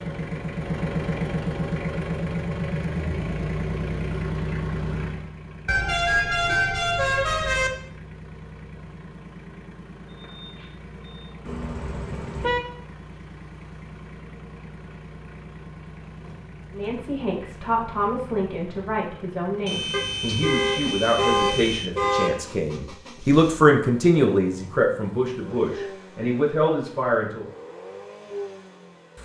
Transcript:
Nancy Hanks taught Thomas Lincoln to write his own name. And he would shoot without hesitation if the chance came. He looked for him continually as he crept from bush to bush, and he withheld his fire until